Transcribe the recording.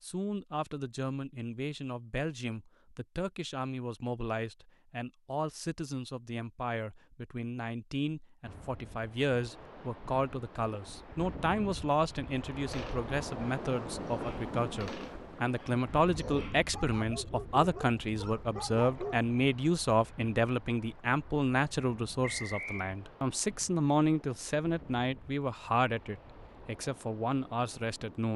Soon after the German invasion of Belgium, the Turkish army was mobilized, and all citizens of the empire between 19 and 45 years were called to the colors. No time was lost in introducing progressive methods of agriculture, and the climatological experiments of other countries were observed and made use of in developing the ample natural resources of the land. From 6 in the morning till 7 at night, we were hard at it, except for 1 hour's rest at noon.